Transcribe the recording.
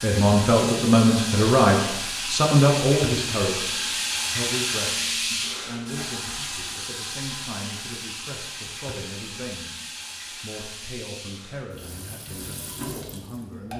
Edmond felt that the moment had arrived, summoned up all his courage, held his breath, and listened as at the same time he could have repressed the throbbing of his veins, more chaos and terror than he had been just before from hunger and